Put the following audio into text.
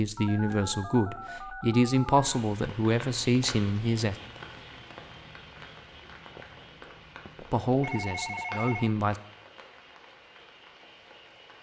is the universal good. It is impossible that whoever sees him in his essence, behold his essence, know him by